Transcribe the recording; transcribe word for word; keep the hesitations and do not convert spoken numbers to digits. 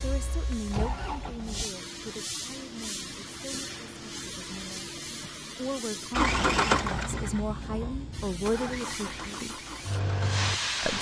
There is certainly no country in the world with a tired man is so much respected as Minerva, or where conflict is more highly or worthily appreciated.